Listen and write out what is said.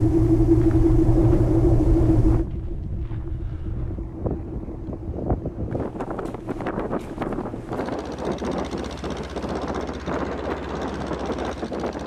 (no speech)